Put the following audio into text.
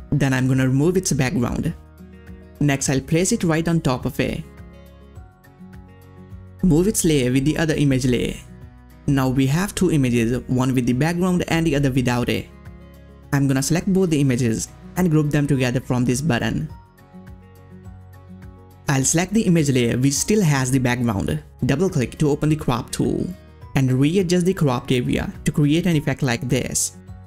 Then I'm gonna remove its background. Next I'll place it right on top of it. Move its layer with the other image layer. Now we have two images, one with the background and the other without it. I'm gonna select both the images and group them together from this button. I'll select the image layer which still has the background, double click to open the crop tool, and readjust the cropped area to create an effect like this.